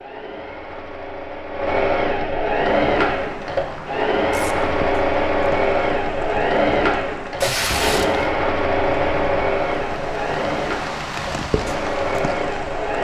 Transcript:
(no speech)